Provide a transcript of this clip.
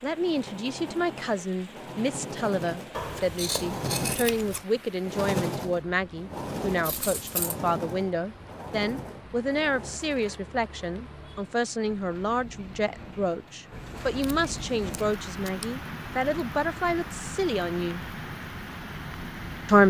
Let me introduce you to my cousin, Miss Tulliver, said Lucy, turning with wicked enjoyment toward Maggie, who now approached from the farther window. Then, with an air of serious reflection, unfastening her large jet brooch. But you must change brooches, Maggie. That little butterfly looks silly on you. Charming.